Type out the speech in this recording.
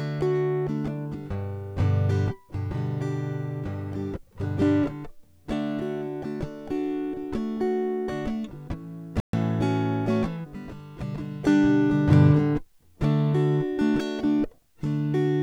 (no speech)